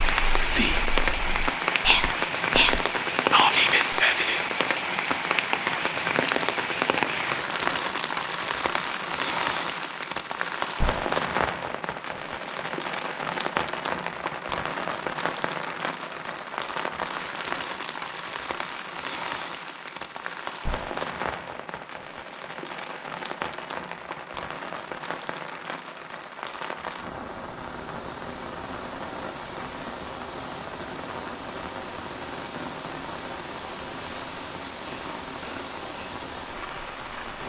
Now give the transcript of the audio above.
(no speech)